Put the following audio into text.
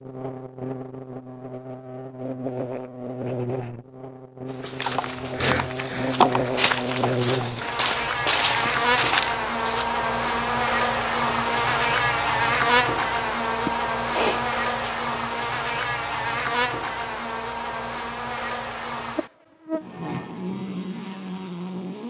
(no speech)